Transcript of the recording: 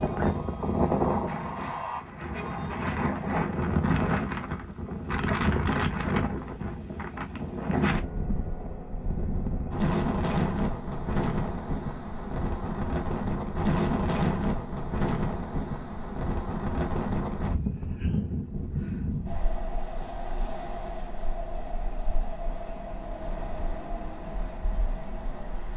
(no speech)